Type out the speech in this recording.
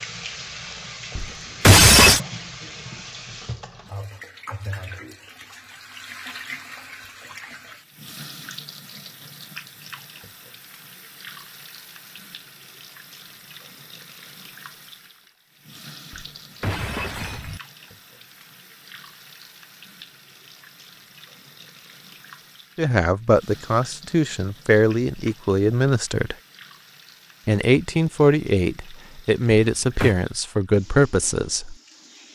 Hati-hati. To have but the Constitution fairly and equally administered. In 1848, it made its appearance for good purposes.